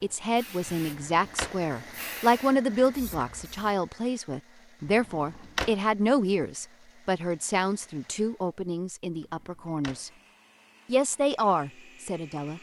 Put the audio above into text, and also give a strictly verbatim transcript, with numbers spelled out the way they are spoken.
Its head was an exact square, like one of the building blocks a child plays with. Therefore, it had no ears, but heard sounds through two openings in the upper corners. "Yes, they are," said Adela.